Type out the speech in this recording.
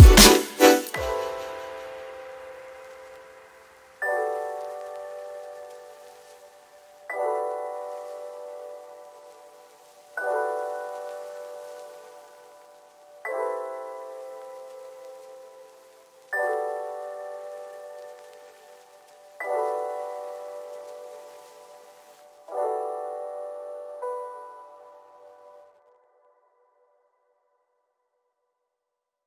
(no speech)